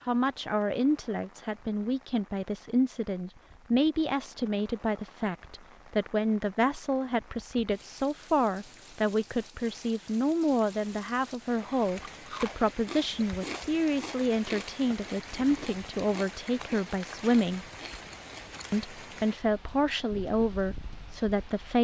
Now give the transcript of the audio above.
How much our intellects had been weakened by this incident may be estimated by the fact that when the vessel had proceeded so far that we could perceive no more than the half of her hull, the proposition was seriously entertained of attempting to overtake her by swimming, and fell partially over, so that the face